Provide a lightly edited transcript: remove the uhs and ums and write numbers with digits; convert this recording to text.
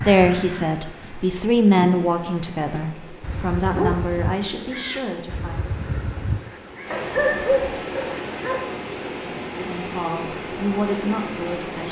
"There," he said, "be 3 men walking together. From that number I should be sure to find Paul, and what is not good I